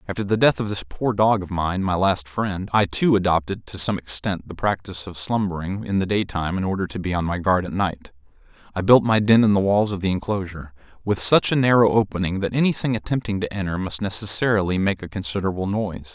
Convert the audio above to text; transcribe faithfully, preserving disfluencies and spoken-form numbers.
After the death of this poor dog of mine, my last friend, I too adopted to some extent the practice of slumbering in the daytime in order to be on my guard at night. I built my den in the walls of the enclosure, with such a narrow opening that anything attempting to enter must necessarily make a considerable noise.